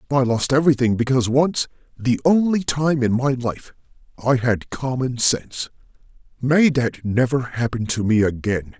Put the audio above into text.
I lost everything because once, the only time in my life, I had common sense. May that never happen to me again.